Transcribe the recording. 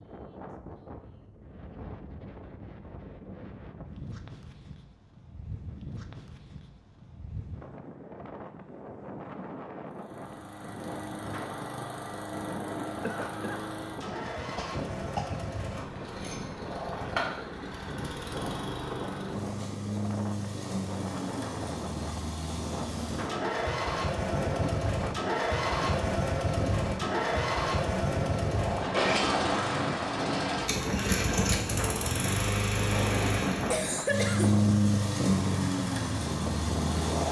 (no speech)